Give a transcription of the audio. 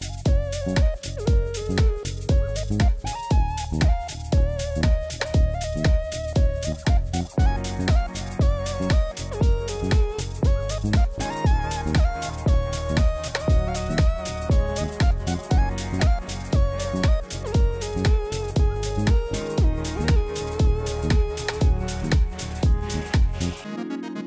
(no speech)